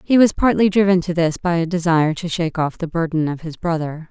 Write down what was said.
He was partly driven to this by a desire to shake off the burden of his brother.